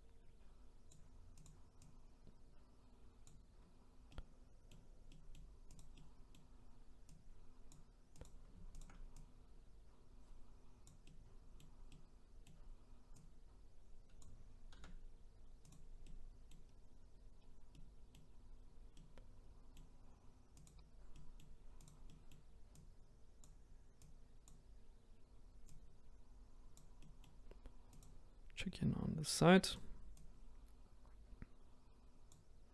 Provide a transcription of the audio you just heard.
Check in on this side.